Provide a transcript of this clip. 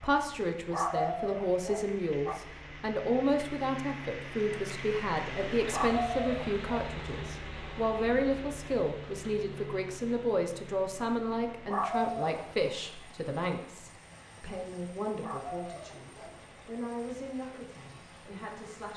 Pasturage was there for the horses and mules, and almost without effort food was to be had at the expense of a few cartridges, while very little skill was needed for Griggs and the boys to draw salmon-like and trout-like fish to the banks. Came with wonderful fortitude. When I was in Yucatan and had to slash